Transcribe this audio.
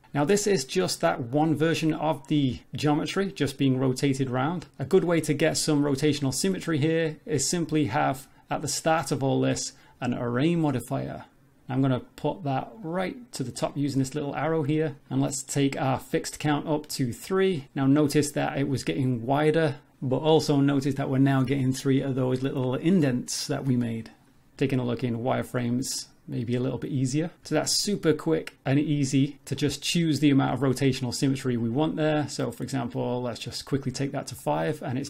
Now this is just that one version of the geometry just being rotated around. A good way to get some rotational symmetry here is simply have at the start of all this an array modifier. I'm going to put that right to the top using this little arrow here, and let's take our fixed count up to 3. Now notice that it was getting wider, but also notice that we're now getting 3 of those little indents that we made. Taking a look in wireframes, maybe a little bit easier. So that's super quick and easy to just choose the amount of rotational symmetry we want there. So for example, let's just quickly take that to 5, and it's